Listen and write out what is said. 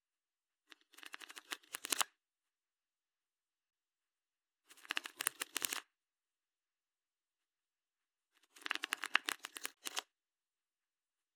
(no speech)